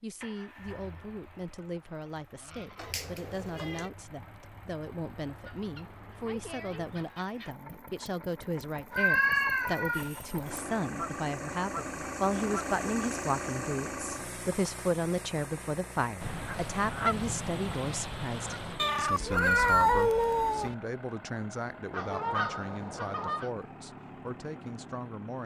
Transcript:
You see, the old brute meant to leave her a life estate, but it does not amount to that, though it won't benefit me, for he settled that when I die, it shall go to his right heirs. That will be to my son, if I ever have one. While he was buttoning his walking boots, with his foot on the chair before the fire, a tap on his study door surprised him. Since Harbor seemed able to transact it without venturing inside the forts, or taking stronger moorings.